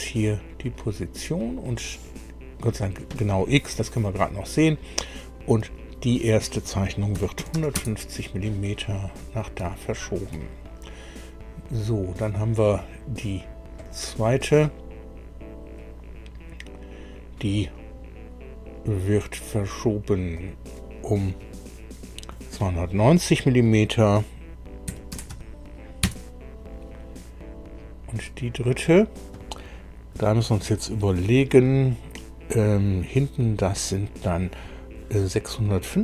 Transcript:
jetzt hier die Position und Gott sei Dank genau X, das können wir gerade noch sehen. Und die erste Zeichnung wird 150 mm nach da verschoben. So, dann haben wir die zweite. Die wird verschoben um 290 mm. Und die dritte, da müssen wir uns jetzt überlegen, hinten das sind dann 650